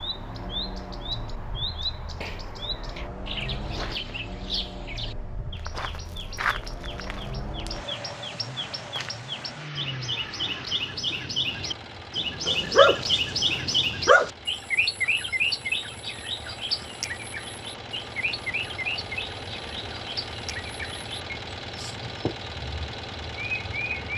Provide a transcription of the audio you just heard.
(no speech)